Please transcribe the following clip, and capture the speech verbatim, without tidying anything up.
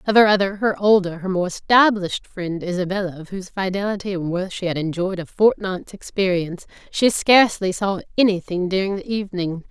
However, her older, her more established friend Isabella, of whose fidelity and worth she had enjoyed a fortnight's experience, she scarcely saw anything during the evening.